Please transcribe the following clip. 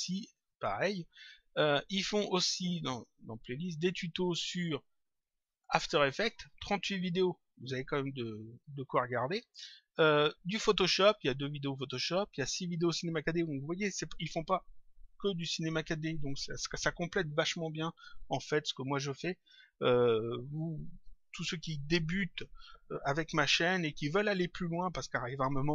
aussi pareil. Ils font aussi dans playlist des tutos sur After Effects, 38 vidéos, vous avez quand même de quoi regarder. Du Photoshop, il y a 2 vidéos Photoshop, il y a 6 vidéos Cinema 4D, donc vous voyez, ils font pas que du Cinema 4D, donc ça complète vachement bien en fait ce que moi je fais. Tous ceux qui débutent avec ma chaîne et qui veulent aller plus loin, parce qu'arrive un moment